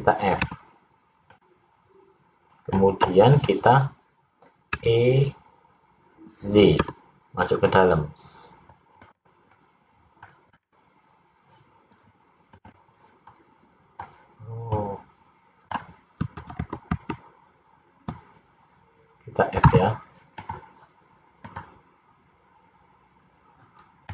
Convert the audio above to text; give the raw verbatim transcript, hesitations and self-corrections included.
kita F. Kemudian kita E, Z masuk ke dalam. Oh. Kita F ya.